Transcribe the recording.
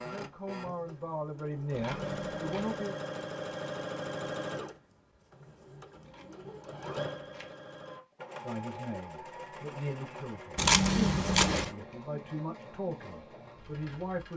Although Colmar and Basle are very near, the one will be... by his name, that nearly killed him. He didn't by too much talking, but his wife was